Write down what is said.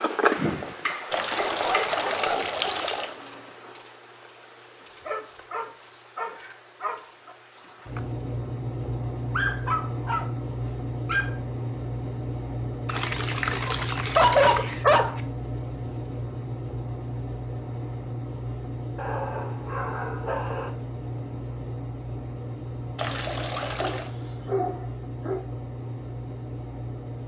(no speech)